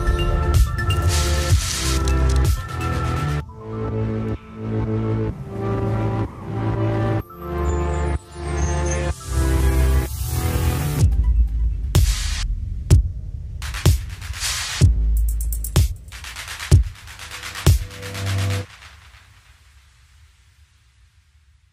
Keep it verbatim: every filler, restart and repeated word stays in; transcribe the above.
(no speech)